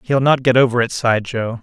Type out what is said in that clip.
He'll not get over it, sighed Joe.